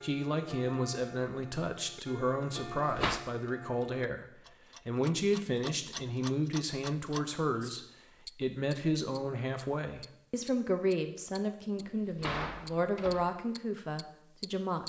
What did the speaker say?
She, like him, was evidently touched, to her own surprise, by the recalled air, and when she had finished, and he moved his hand towards hers, it met his own halfway. He's from Gharib, son of King Kundamir, lord of Iraq and Kufa, to Jamaat,